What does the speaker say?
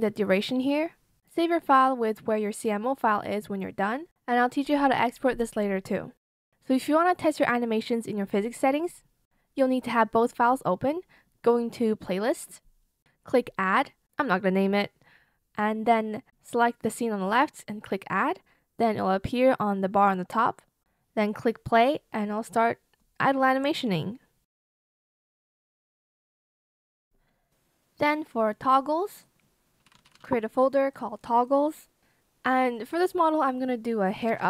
the duration here. Save your file with where your CMO file is when you're done, and I'll teach you how to export this later too. So if you want to test your animations in your physics settings, you'll need to have both files open, going to Playlists, click Add, I'm not going to name it, and then select the scene on the left and click Add, then it'll appear on the bar on the top, then click Play and it'll start idle animationing. Then for toggles, create a folder called Toggles, and for this model I'm going to do a hair up.